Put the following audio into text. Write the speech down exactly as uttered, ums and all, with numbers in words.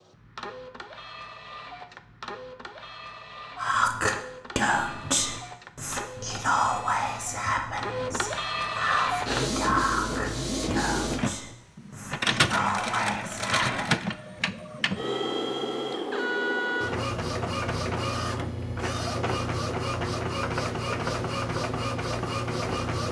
Don't. It always happens after dark. Don't. It always happens.